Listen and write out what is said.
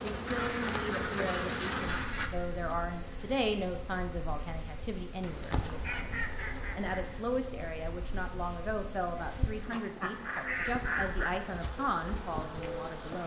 It still indeed a clear indication, though there are today no signs of volcanic activity anywhere in this island. And at its lowest area, which not long ago fell about 300 feet, just as the ice on a pond falling in the water below,